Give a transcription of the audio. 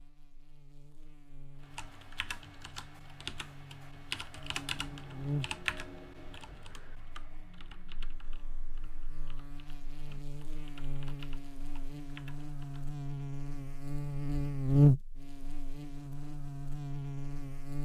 (no speech)